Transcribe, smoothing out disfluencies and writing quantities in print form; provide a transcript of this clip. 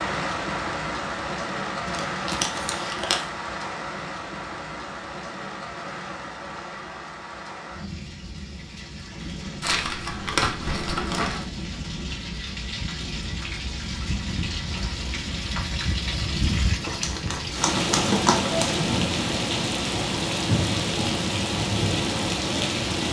(no speech)